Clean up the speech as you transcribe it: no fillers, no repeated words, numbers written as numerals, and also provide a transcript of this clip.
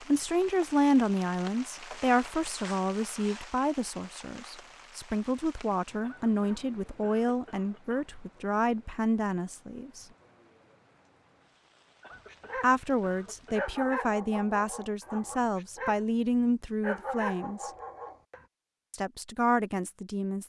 When strangers land on the islands, they are first of all received by the sorcerers, sprinkled with water, anointed with oil, and girt with dried pandanus leaves. Afterwards, they purify the ambassadors themselves by leading them through the flames. Steps to guard against the demons